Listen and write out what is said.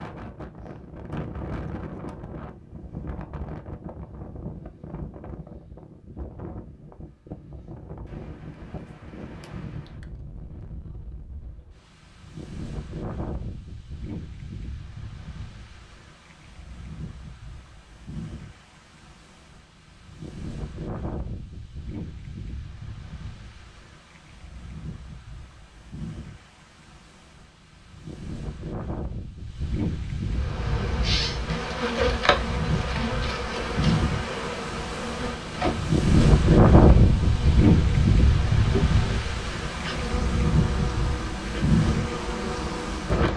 (no speech)